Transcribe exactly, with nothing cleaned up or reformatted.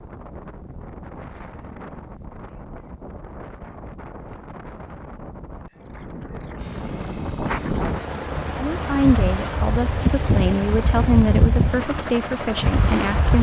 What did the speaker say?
One fine day that called us to the claim we would tell him that it was a perfect day for fishing and ask him